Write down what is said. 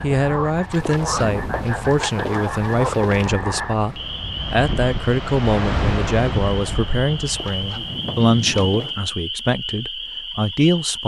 He had arrived within sight, and fortunately within rifle range of the spot. At that critical moment when the Jaguar was preparing to spring, the land showed, as we expected, ideal spot